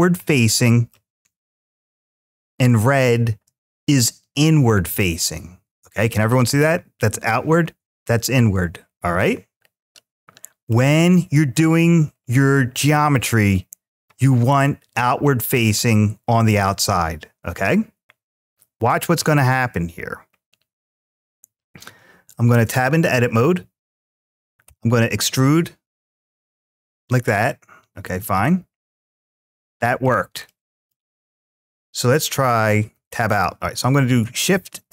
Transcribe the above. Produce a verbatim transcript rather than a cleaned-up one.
outward facing and red is inward facing. Okay, can everyone see that? That's outward, that's inward, all right? When you're doing your geometry, you want outward facing on the outside, okay? Watch what's gonna happen here. I'm gonna tab into edit mode. I'm gonna extrude like that. Okay, fine. That worked. So let's try tab out. All right, so I'm gonna do shift